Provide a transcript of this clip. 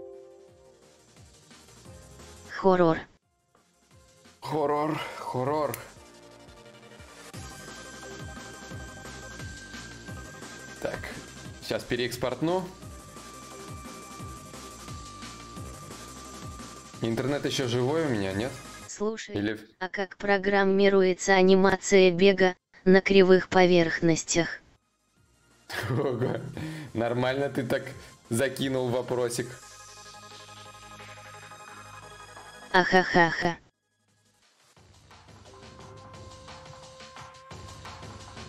Horror. Horror. Так, сейчас переэкспортну. Интернет еще живой у меня, нет? Слушай, а как программируется анимация бега на кривых поверхностях? Ого, нормально ты так закинул вопросик. Ахахаха.